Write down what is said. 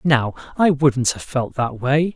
Now, I wouldn't have felt that way.